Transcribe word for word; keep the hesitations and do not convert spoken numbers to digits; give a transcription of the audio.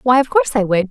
Why, of course I would.